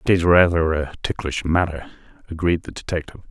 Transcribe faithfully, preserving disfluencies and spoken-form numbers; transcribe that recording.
"It is rather a ticklish matter," agreed the detective.